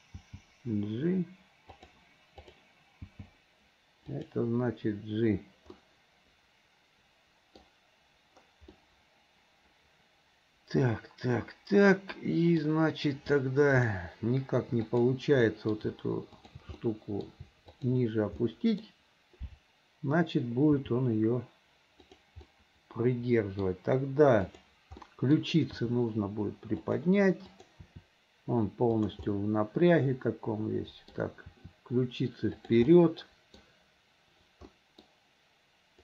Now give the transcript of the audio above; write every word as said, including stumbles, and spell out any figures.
G. Это значит G. Так, так, так. И значит тогда никак не получается вот эту штуку ниже опустить. Значит будет он ее придерживать. Тогда ключицы нужно будет приподнять. Он полностью в напряге таком весь. Так, ключицы вперед.